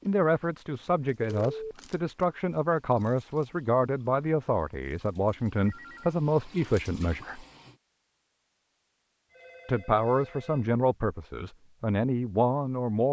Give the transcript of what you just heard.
In their efforts to subjugate us, the destruction of our commerce was regarded by the authorities at Washington as a most efficient measure. Powers for some general purposes, and any one or more